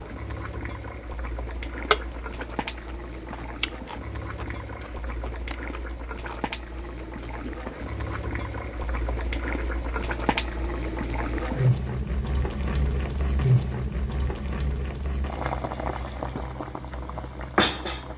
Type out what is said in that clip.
(no speech)